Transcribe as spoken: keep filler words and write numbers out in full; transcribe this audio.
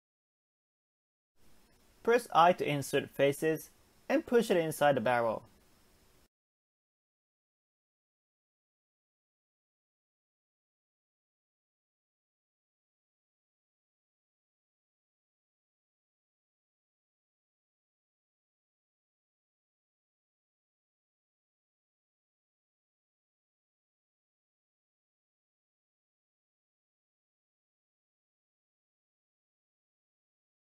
Press I to insert faces and push it inside the barrel.